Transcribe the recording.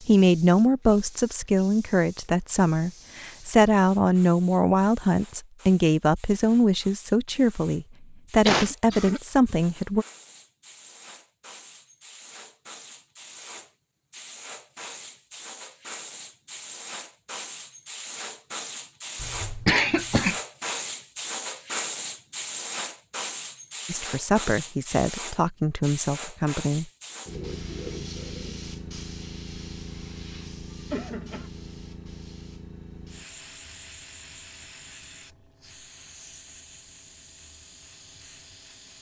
He made no more boasts of skill and courage that summer, set out on no more wild hunts, and gave up his own wishes so cheerfully that it was evident something had worked. For supper, he said, talking to himself for company.